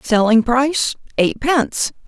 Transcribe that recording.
Selling price, 8 pence.